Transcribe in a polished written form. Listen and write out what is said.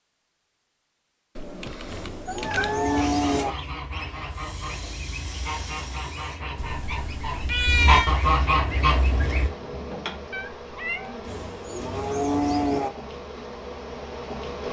(no speech)